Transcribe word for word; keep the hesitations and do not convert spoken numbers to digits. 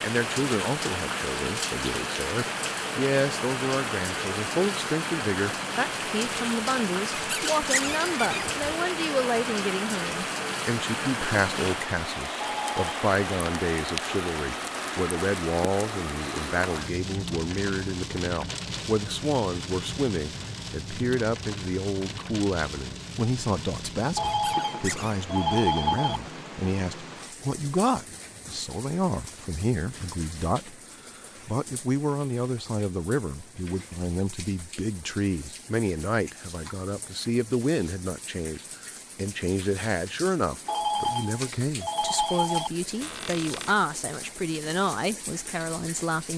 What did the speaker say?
and their children also have children, said the old sailor. Yes, those are our grandchildren, full of strength and vigor. But here come the bundles. What a number! No wonder you were late in getting home. And she flew past old castles of bygone days of chivalry, where the red walls and the embattled gables were mirrored in the canal, where the swans were swimming and peered up into the old cool avenue. When he saw Dot's basket, his eyes grew big and round, and he asked, "What you got?" "So they are, from here," agreed Dot. "But if we were on the other side of the river, you would find them to be big trees. Many a night have I got up to see if the wind had not changed, and changed it had, sure enough, but you never came." "To spoil your beauty, though you are so much prettier than I," was Caroline's laughing